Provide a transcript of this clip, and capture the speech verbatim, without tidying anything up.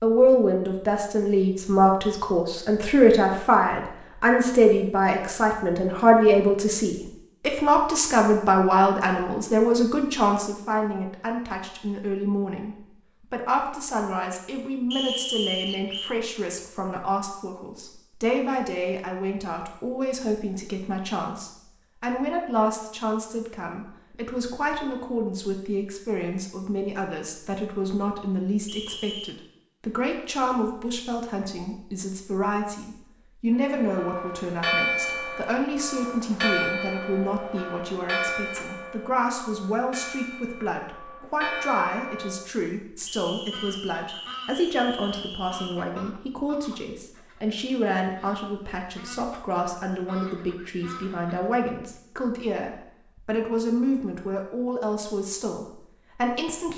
A whirlwind of dust and leaves marked his course, and through it I fired, unsteadied by excitement and hardly able to see. If not discovered by wild animals, there was a good chance of finding it untouched in the early morning; but after sunrise every minute's delay meant fresh risk from the aasvogels. Day by day I went out, always hoping to get my chance, and when at last the chance did come, it was quite in accordance with the experience of many others that it was not in the least expected. The great charm of bushveld hunting is its variety. You never know what will turn up next, the only certainty being that it will not be what you are expecting. The grass was well streaked with blood, quite dry, it is true, still it was blood. As he jumped onto the passing wagon, he called to Jess, and she ran out of a patch of soft grass under one of the big trees behind our wagons. Tickled ear, but it was a movement where all else was still, and instantly